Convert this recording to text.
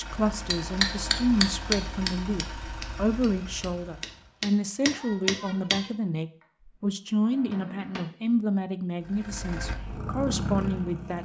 clusters and festoons spread from the loop over each shoulder, and the central loop on the back of the neck was joined in a pattern of emblematic magnificence corresponding with that